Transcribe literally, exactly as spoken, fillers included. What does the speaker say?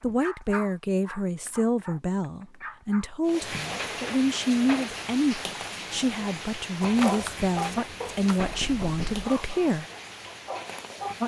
The white bear gave her a silver bell and told her that when she needed anything, she had but to ring this bell and what she wanted would appear.